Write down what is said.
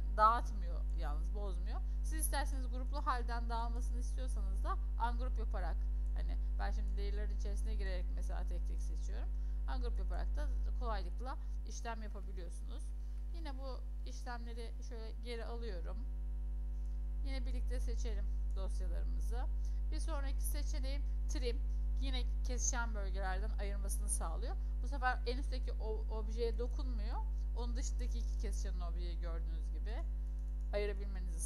dağıtmıyor, yalnız bozmuyor. Siz isterseniz gruplu halden dağılmasını istiyorsanız da ungroup yaparak, hani ben şimdi layer'ların içerisine girerek mesela tek tek seçiyorum. Ungroup yaparak da kolaylıkla işlem yapabiliyorsunuz. Yine bu işlemleri şöyle geri alıyorum. Yine birlikte seçelim dosyalarımızı. Bir sonraki seçeneğim trim. Yine kesişen bölgelerden ayırmasını sağlıyor. Bu sefer en üstteki objeye dokunmuyor. Onun dışındaki iki kesişen objeyi gördüğünüz gibi ayırabilmenizi